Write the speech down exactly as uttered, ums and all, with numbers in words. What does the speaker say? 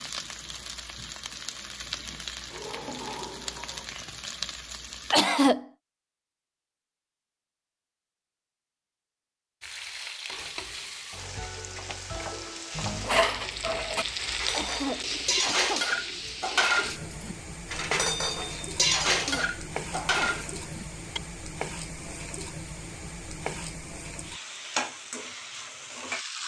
(no speech)